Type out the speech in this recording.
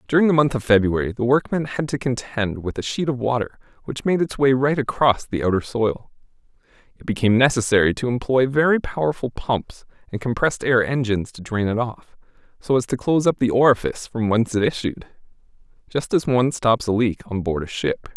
During the month of February, the workmen had to contend with a sheet of water, which made its way right across the outer soil. It became necessary to employ very powerful pumps and compressed air engines to drain it off, so as to close up the orifice from whence it issued, just as one stops a leak on board a ship.